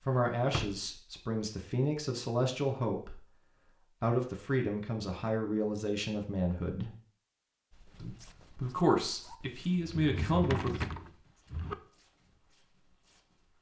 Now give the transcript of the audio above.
From our ashes springs the phoenix of celestial hope. Out of the freedom comes a higher realization of manhood. Of course, if he is made accountable for